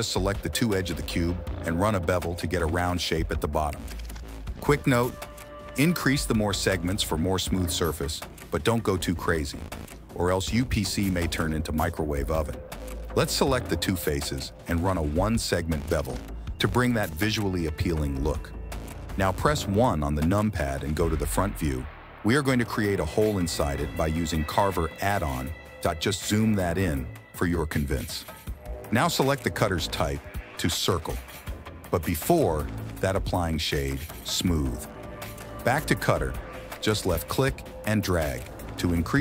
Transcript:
Select the 2 edge of the cube and run a bevel to get a round shape at the bottom. Quick note, increase the more segments for more smooth surface, but don't go too crazy, or else UPC may turn into microwave oven. Let's select the 2 faces and run a 1-segment bevel to bring that visually appealing look. Now press 1 on the numpad and go to the front view. We are going to create a hole inside it by using Carver add-on. Just zoom that in for your convenience. Now select the cutter's type to circle, but before that applying shade, smooth. Back to cutter, just left click and drag to increase